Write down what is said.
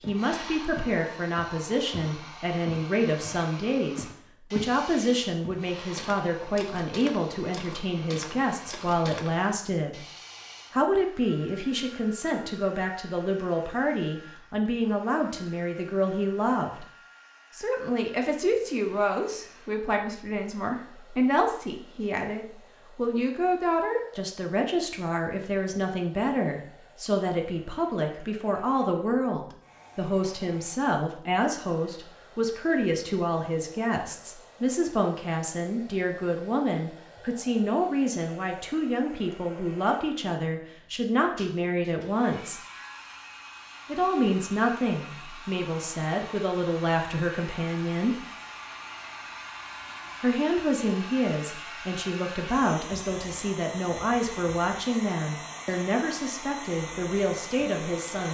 he must be prepared for an opposition at any rate of some days, which opposition would make his father quite unable to entertain his guests while it lasted. How would it be if he should consent to go back to the Liberal party on being allowed to marry the girl he loved? "Certainly, if it suits you, Rose," replied Mr. Dinsmore. "And Elsie," he added, "will you go, daughter?" "Just the registrar, if there is nothing better, so that it be public before all the world." The host himself, as host, was courteous to all his guests. Mrs. Boncassen, dear good woman, could see no reason why two young people who loved each other should not be married at once. "It all means nothing," Mabel said, with a little laugh to her companion. Her hand was in his, and she looked about as though to see that no eyes were watching them. They never suspected the real state of his son's